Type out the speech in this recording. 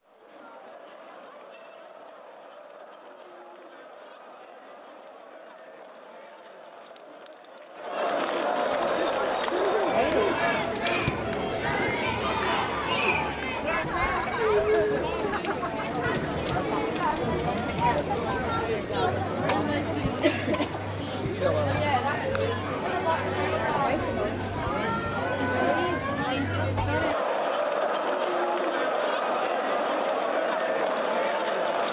(no speech)